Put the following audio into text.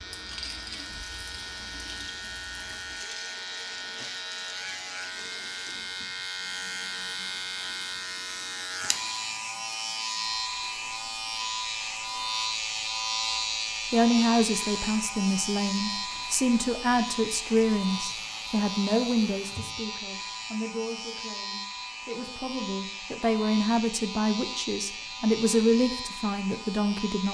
The only houses they passed in this lane seemed to add to its dreariness. They had no windows to speak of, and the doors were closed. It was probable that they were inhabited by witches, and it was a relief to find that the donkey did not